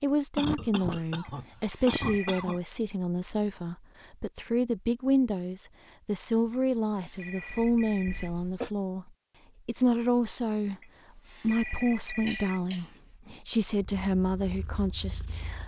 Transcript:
It was dark in the room, especially where they were sitting on the sofa, but through the big windows the silvery light of the full moon fell on the floor. "It's not at all so, my poor sweet darling," she said to her mother, who conscious